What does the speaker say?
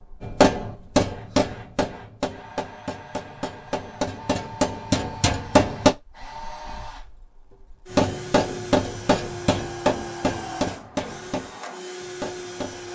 (no speech)